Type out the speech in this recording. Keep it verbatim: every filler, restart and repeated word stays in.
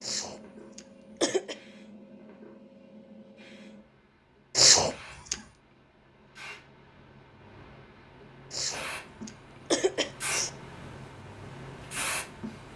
(no speech)